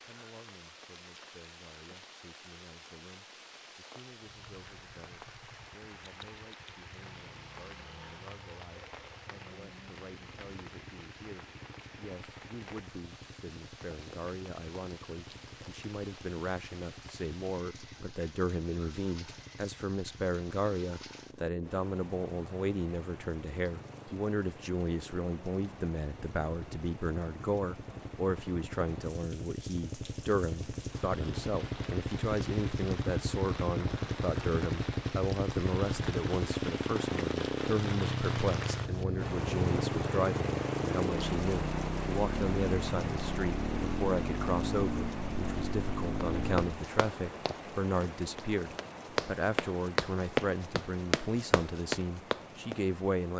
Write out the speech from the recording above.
come along and submit yes, please legalize the limb. The sooner this is over, the better. Gary had no right to be hanging on your garden or in our garage, and less the right to tell you that you were here. Yes, you would be, said Miss Berengaria ironically, and she might have been rash enough to say more, but that Durham intervened. As for Miss Berengaria, that indomitable old lady never turned a hair. He wondered if Julius really believed the man at the Bower to be Bernard Gore, or if he was trying to learn what he, Durham, thought himself. And if he tries anything of that sort on, thought Durham, I will have them arrested at once for the first murder. Durham was perplexed, and wondered what Julius was driving at, and how much he knew. He walked on the other side of the street, and before I could cross over, which was difficult on account of the traffic, Bernard disappeared. But afterwards, when I threatened to bring the police onto the scene, she gave way and let